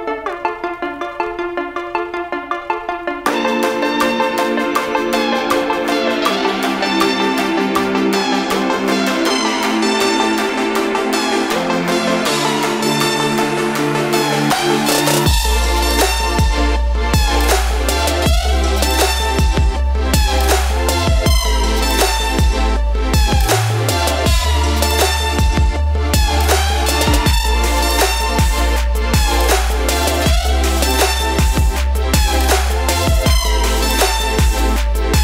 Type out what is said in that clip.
(no speech)